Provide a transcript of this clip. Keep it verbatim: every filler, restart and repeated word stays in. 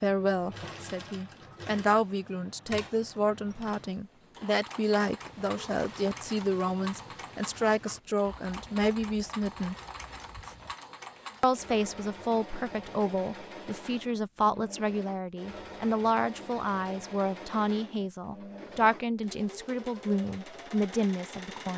"Farewell," said he. "And thou, Wiglund, take this sword in parting, that belike thou shalt yet see the Romans, and strike a stroke, and maybe be smitten." The girl's face was a full, perfect oval, with features of faultless regularity, and the large, full eyes were of tawny hazel, darkened into inscrutable gloom in the dimness of the corners.